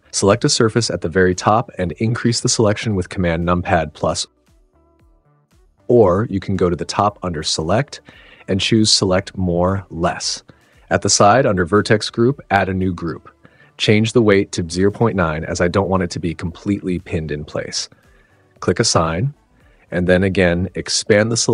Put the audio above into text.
Select a surface at the very top and increase the selection with Command Numpad Plus. Or you can go to the top under Select and choose Select More, Less. At the side under Vertex Group, add a new group. Change the weight to 0.9 as I don't want it to be completely pinned in place. Click Assign, and then again expand the selection